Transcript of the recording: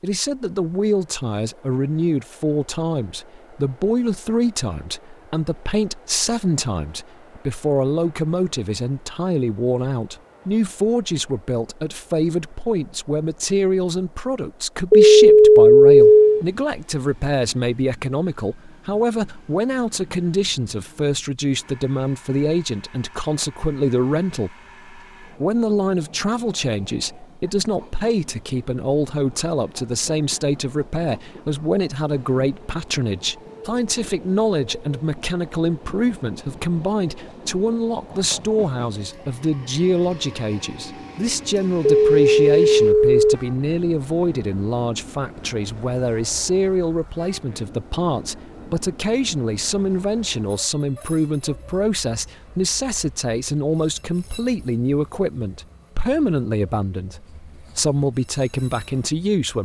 It is said that the wheel tyres are renewed 4 times, the boiler 3 times, and the paint 7 times before a locomotive is entirely worn out. New forges were built at favoured points where materials and products could be shipped by rail. Neglect of repairs may be economical, however, when outer conditions have first reduced the demand for the agent and consequently the rental. When the line of travel changes, it does not pay to keep an old hotel up to the same state of repair as when it had a great patronage. Scientific knowledge and mechanical improvement have combined to unlock the storehouses of the geologic ages. This general depreciation appears to be nearly avoided in large factories where there is serial replacement of the parts, but occasionally some invention or some improvement of process necessitates an almost completely new equipment, permanently abandoned. Some will be taken back into use when